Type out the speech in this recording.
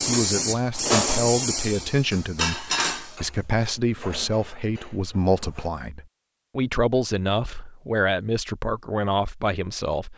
he was at last compelled to pay attention to them, his capacity for self-hate was multiplied. "We troubles enough," whereat Mr. Parker went off by himself.